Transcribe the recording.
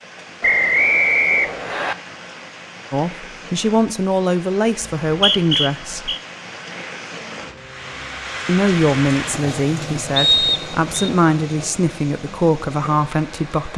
And she wants an all-over lace for her wedding dress. "You know your mints, Lizzie," he said, absent-mindedly sniffing at the cork of a half-emptied bottle.